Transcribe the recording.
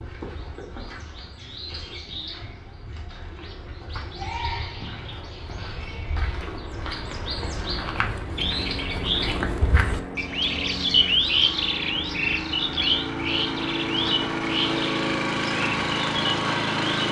(no speech)